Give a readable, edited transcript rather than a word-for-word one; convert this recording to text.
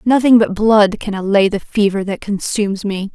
Nothing but blood can allay the fever that consumes me.